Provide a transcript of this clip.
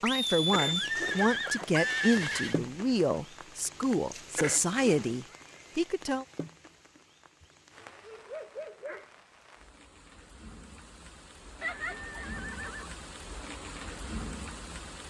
I, for one, want to get into the real school society. He could tell.